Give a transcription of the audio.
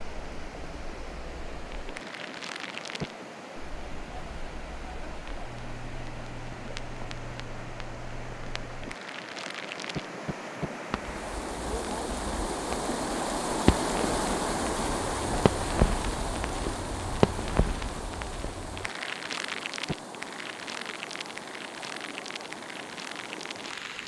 (no speech)